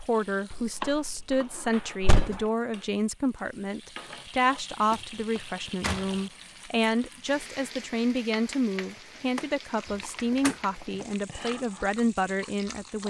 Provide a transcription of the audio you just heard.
porter, who still stood sentry at the door of Jane's compartment, dashed off to the refreshment room, and, just as the train began to move, handed a cup of steaming coffee and a plate of bread and butter in at the window.